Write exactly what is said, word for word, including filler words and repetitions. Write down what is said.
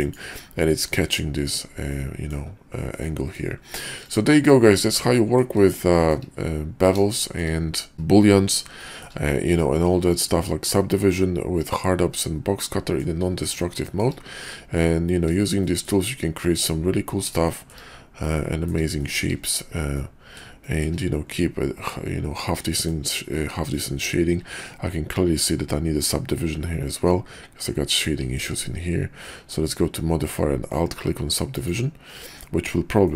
and it's catching this uh, you know uh, angle here. So there you go, guys. That's how you work with uh, uh, bevels and booleans, uh, you know, and all that stuff like subdivision with hard ups and box cutter in a non-destructive mode. And you know, using these tools, you can create some really cool stuff uh, and amazing shapes. Uh, and you know, keep a you know half decent uh, half decent shading. I can clearly see that I need a subdivision here as well, because I got shading issues in here. So let's go to modifier and alt click on subdivision, which will probably